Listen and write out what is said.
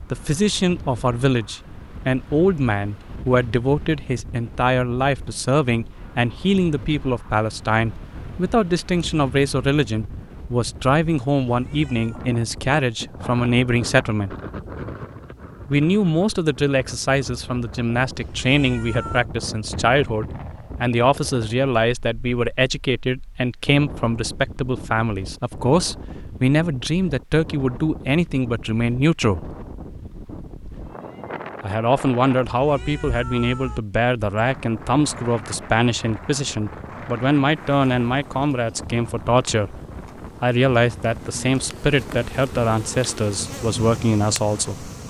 the physician of our village, an old man who had devoted his entire life to serving and healing the people of Palestine without distinction of race or religion, was driving home one evening in his carriage from a neighboring settlement. We knew most of the drill exercises from the gymnastic training we had practiced since childhood, and the officers realized that we were educated and came from respectable families. Of course, we never dreamed that Turkey would do anything but remain neutral. I had often wondered how our people had been able to bear the rack and thumbscrew of the Spanish Inquisition, but when my turn and my comrades came for torture, I realized that the same spirit that helped our ancestors was working in us also.